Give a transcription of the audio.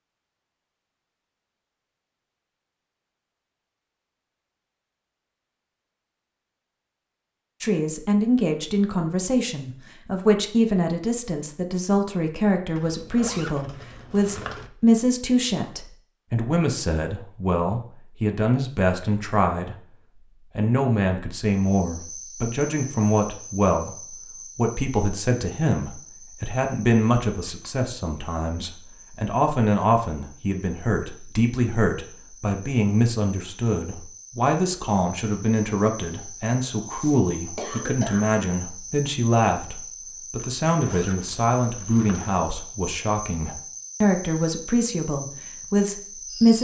trees and engaged in conversation, of which even at a distance the desultory character was appreciable, with Mrs. Touchett. And Wemyss said, well, he had done his best and tried, and no man could say more, but judging from what people had said to him, it hadn't been much of a success sometimes, and often he had been hurt, deeply hurt, by being misunderstood. Why this calm should have been interrupted, and so cruelly, he couldn't imagine. Then she laughed, but the sound of it in the silent, brooding house was shocking. Character was appreciable, with Mrs.